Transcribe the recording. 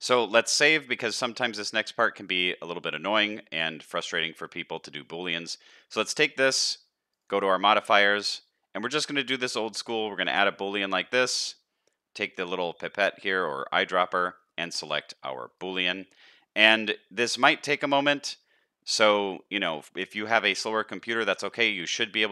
So let's save because sometimes this next part can be a little bit annoying and frustrating for people to do Booleans. So let's take this, go to our modifiers, and we're just going to do this old school. We're going to add a Boolean like this, take the little pipette here or eyedropper, and select our Boolean. And this might take a moment. So, if you have a slower computer, that's okay. You should be able